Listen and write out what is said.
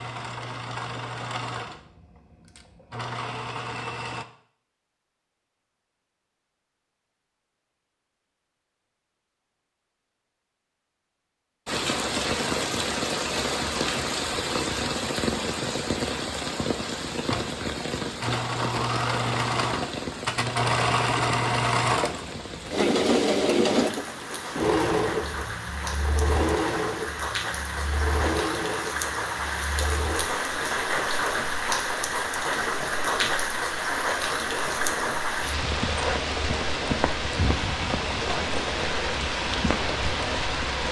(no speech)